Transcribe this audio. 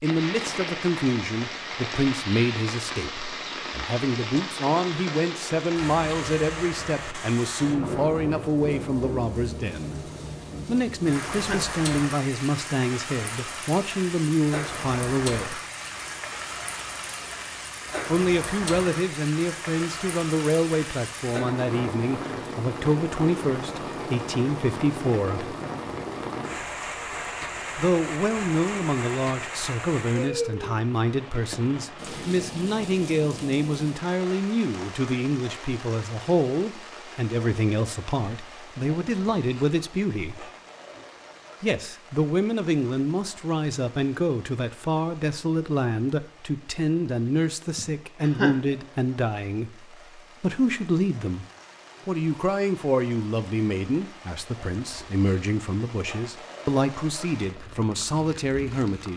In the midst of the confusion, the prince made his escape. And having the boots on, he went 7 miles at every step, and was soon far enough away from the robber's den. The next minute, Chris was standing by his Mustang's head, watching the mules pile away. Only a few relatives and near friends stood on the railway platform on that evening of October 21st, 1854. Though well known among a large circle of earnest and high-minded persons, Miss Nightingale's name was entirely new to the English people as a whole, and everything else apart, they were delighted with its beauty. Yes, the women of England must rise up and go to that far desolate land to tend and nurse the sick and wounded and dying. But who should lead them? "What are you crying for, you lovely maiden?" asked the prince, emerging from the bushes. The light proceeded from a solitary hermitage